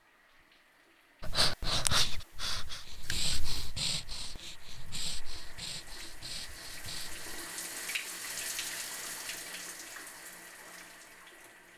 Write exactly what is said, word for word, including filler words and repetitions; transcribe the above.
(no speech)